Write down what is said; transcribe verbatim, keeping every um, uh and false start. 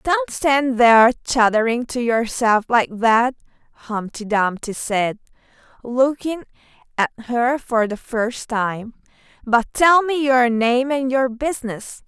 "Don't stand there chattering to yourself like that," Humpty Dumpty said, looking at her for the first time. "But tell me your name and your business."